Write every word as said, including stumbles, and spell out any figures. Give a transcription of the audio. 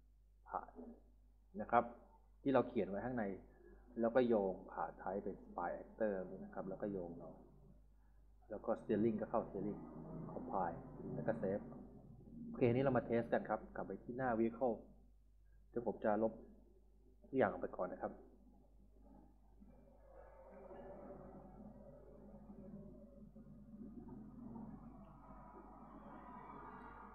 ผ่านนะครับที่เราเขียนไว้ข้างในแล้วก็โยงผ่านไทป์เป็น Spline Actor นะครับแล้วก็โยงเนาะแล้วก็ Steering ก็เข้า Steering Compile แล้วก็ Save โอเคนี้เรามาเทสกันครับกลับไปที่หน้า Vehicle เดี๋ยวผมจะลบทุกอย่างออกไปก่อนนะครับ